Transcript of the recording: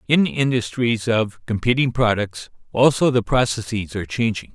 In industries of competing products, also the processes are changing.